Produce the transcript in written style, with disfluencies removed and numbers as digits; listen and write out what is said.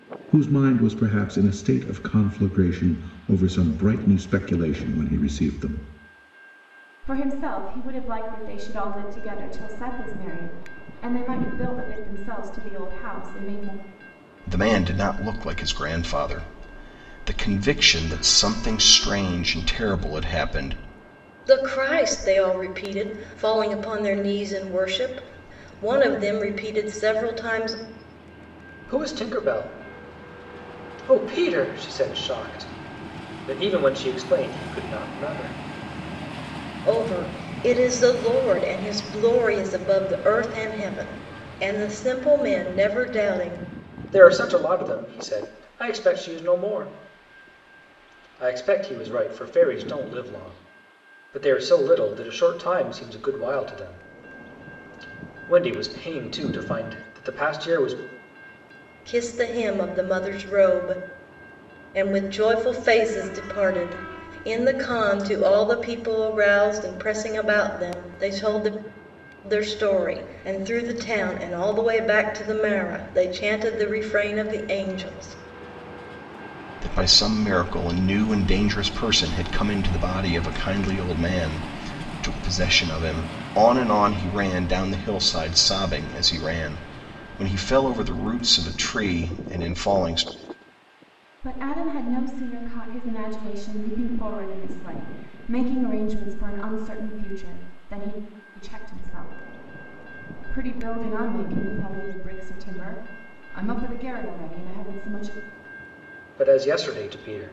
whose mind was perhaps in a state of conflagration over some bright new speculation when he received them. For himself, he would have liked that they should all live together till Seth was married, and they might have built with it themselves to the old house and made more. The man did not look like his grandfather. The conviction that something strange and terrible had happened. "The Christ," they all repeated, falling upon their knees in worship. One of them repeated several times, "Who is Tinkerbell?" "Oh, Peter," she said, shocked. But even when she explained, he could not remember. "Over, it is the Lord, and his glory is above the earth and heaven." And the simple men, never doubting, "There are such a lot of them," he said. "I expect she is no more." I expect he was right, for fairies don't live long. But they are so little that a short time seems a good while to them. Wendy was pained, too, to find that the past year was... Kissed the hem of the mother's robe, and with joyful faces departed. In the calm, to all the people aroused and pressing about them, they told their story, and through the town and all the way back to the Mara, they chanted the refrain of the angels. That by some miracle a new and dangerous person had come into the body of a kindly old man, took possession of him. On and on he ran down the hillside, sobbing as he ran. When he fell over the roots of a tree, and in falling... But Adam had no sooner caught his imagination leaping forward in its flight, making arrangements for an uncertain future, than he checked himself. "Pretty building I'm making with all these bricks of timber. I'm up at the garret already, and I haven't so much..." But as yesterday to Peter,